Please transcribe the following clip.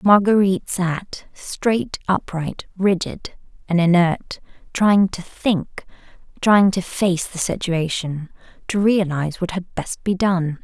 Marguerite sat, straight, upright, rigid, and inert, trying to think, trying to face the situation, to realize what had best be done.